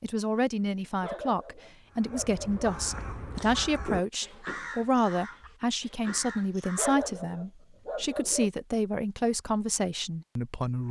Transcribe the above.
It was already nearly 5 o'clock, and it was getting dusk, but as she approached, or rather, as she came suddenly within sight of them, she could see that they were in close conversation. Upon